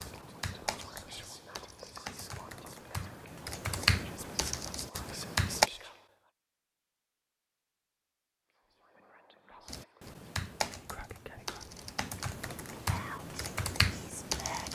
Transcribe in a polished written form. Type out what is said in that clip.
(no speech)